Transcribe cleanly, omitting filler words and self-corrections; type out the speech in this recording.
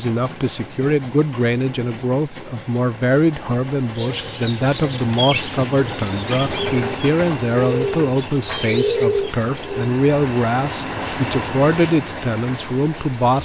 enough to secure a good drainage and a growth of more varied herb and bush than that of the moss-covered tundra, with here and there a little open space of turf and real grass which afforded its tenants room to bask